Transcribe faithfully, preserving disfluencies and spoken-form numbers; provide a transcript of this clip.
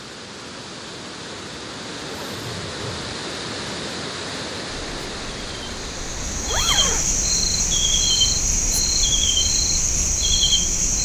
(no speech)